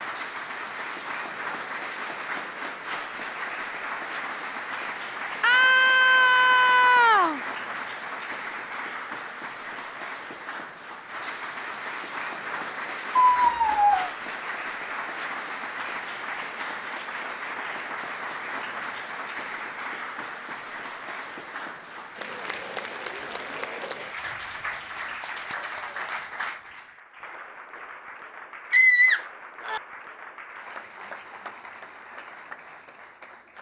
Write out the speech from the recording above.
(no speech)